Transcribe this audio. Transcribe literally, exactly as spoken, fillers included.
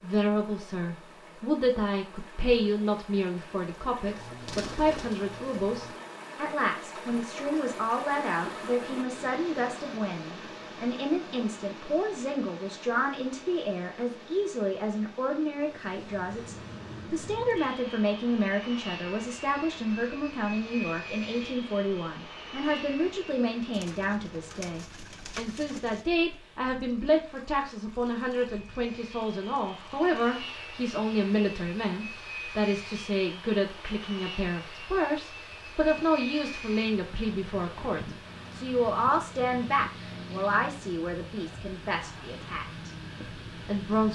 Venerable sir, would that I could pay you not merely forty kopecks, but five hundred rubles. At last, when the stream was all let out, there came a sudden gust of wind, and in an instant poor Zingle was drawn into the air as easily as an ordinary kite draws its. The standard method for making American cheddar was established in Herkimer County, New York in eighteen forty-one, and has been rigidly maintained down to this day. And since that date, I have been bled for taxes upon a hundred and twenty souls in all. However, he's only a military man, that is to say, good at clicking a pair of spurs, but of no use for laying a plea before a court. So you will all stand back while I see where the beast can best be attacked. And Bronze